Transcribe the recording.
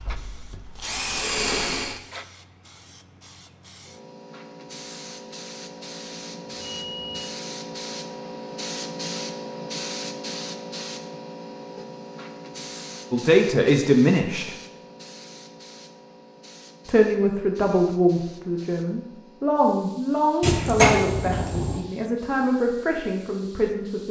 Data is diminished. Turning with redoubled warmth to the German. Long, long shall I look back on this evening as a time of refreshing from the presence of